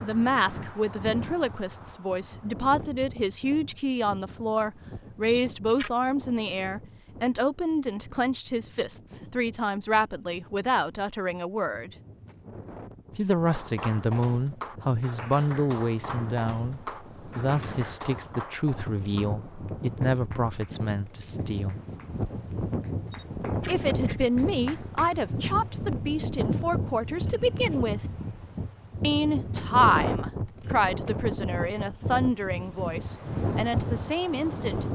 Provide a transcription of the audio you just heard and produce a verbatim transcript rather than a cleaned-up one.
The mask with the ventriloquist's voice deposited his huge key on the floor, raised both arms in the air, and opened and clenched his fists three times rapidly without uttering a word. "To the rustic and the moon, how his bundle weighs him down! Thus his sticks the truth reveal, it never profits men to steal." "If it had been me, I'd have chopped the beast in four quarters to begin with." "In time!" cried the prisoner in a thundering voice, and at the same instant